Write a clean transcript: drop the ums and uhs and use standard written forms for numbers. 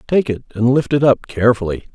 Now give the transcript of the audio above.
Take it and lift it up carefully.